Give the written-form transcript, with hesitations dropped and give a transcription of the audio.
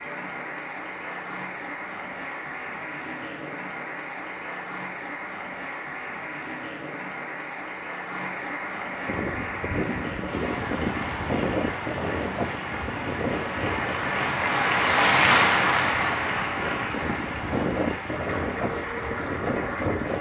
(no speech)